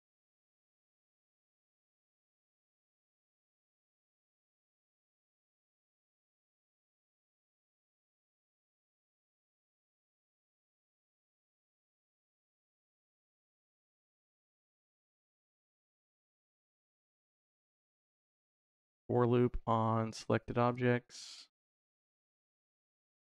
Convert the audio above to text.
For loop on selected objects.